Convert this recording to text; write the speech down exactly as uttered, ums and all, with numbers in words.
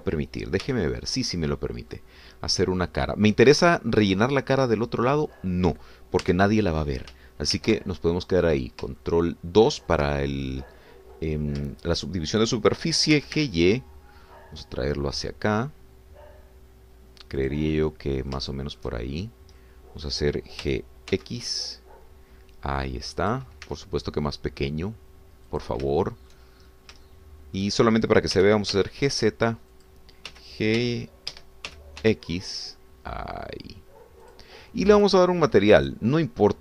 permitir. Déjeme ver, sí, sí me lo permite. Hacer una cara. ¿Me interesa rellenar la cara del otro lado? No, porque nadie la va a ver. Así que nos podemos quedar ahí. Control dos para el, eh, la subdivisión de superficie. G Y. Vamos a traerlo hacia acá. Creería yo que más o menos por ahí. Vamos a hacer G X. Ahí está. Por supuesto que más pequeño. Por favor. Y solamente para que se vea vamos a hacer G Z. G X. Ahí. Y le vamos a dar un material. No importa